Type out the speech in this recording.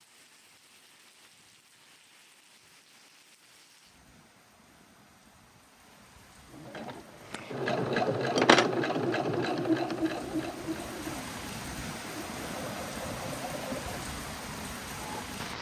(no speech)